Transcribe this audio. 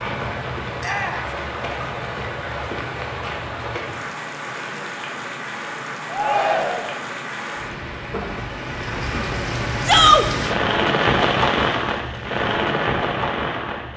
(no speech)